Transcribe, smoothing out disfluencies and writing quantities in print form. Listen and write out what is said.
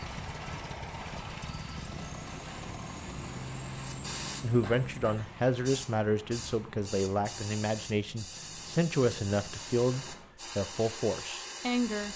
who ventured on hazardous matters did so because they lacked an imagination sensuous enough to feel their full force. Anger.